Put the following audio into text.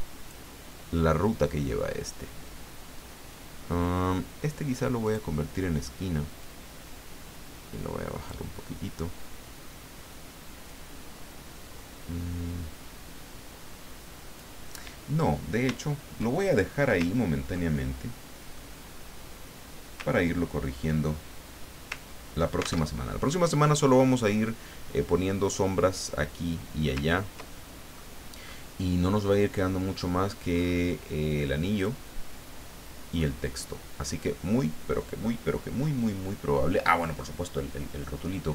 la ruta que lleva este. Este quizá lo voy a convertir en esquina. Y lo voy a bajar un poquitito. No, de hecho, lo voy a dejar ahí momentáneamente para irlo corrigiendo la próxima semana. La próxima semana solo vamos a ir poniendo sombras aquí y allá. Y no nos va a ir quedando mucho más que el anillo y el texto. Así que muy probable. Ah, bueno, por supuesto el rotulito.